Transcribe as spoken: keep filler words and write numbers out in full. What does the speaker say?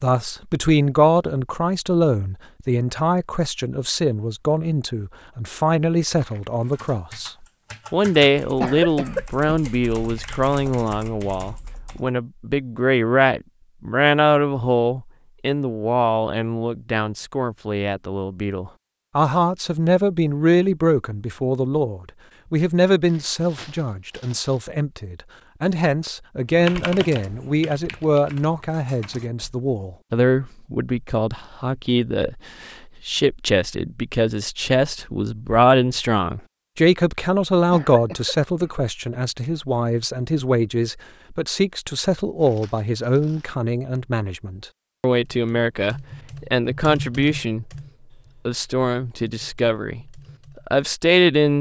Thus, between God and Christ alone, the entire question of sin was gone into and finally settled on the cross. One day, a little brown beetle was crawling along a wall when a big gray rat ran out of a hole in the wall and looked down scornfully at the little beetle. Our hearts have never been really broken before the Lord. We have never been self-judged and self-emptied, and hence, again and again, we, as it were, knock our heads against the wall. Another would be called Haki the ship-chested, because his chest was broad and strong. Jacob cannot allow God to settle the question as to his wives and his wages, but seeks to settle all by his own cunning and management. Way to America, and the contribution of Storm to Discovery. I've stated in